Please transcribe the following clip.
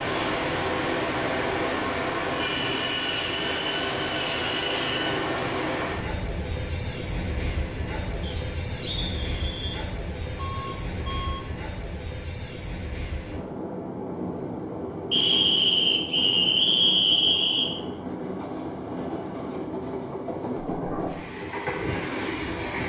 (no speech)